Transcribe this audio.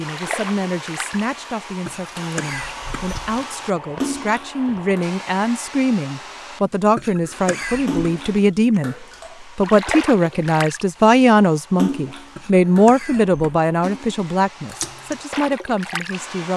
With sudden energy, snatched off the encircling linen, and out struggled, scratching, grinning, and screaming, what the doctor in his fright fully believed to be a demon. But what Tito recognized as Vaiano's monkey, made more formidable by an artificial blackness, such as might have come from hasty